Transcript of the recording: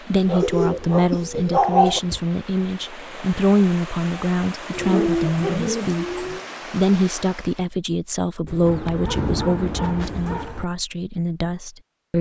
Then he tore off the medals and decorations from the image, and throwing them upon the ground, he trampled them under his feet. Then he struck the effigy itself a blow by which it was overturned and left prostrate in the dust.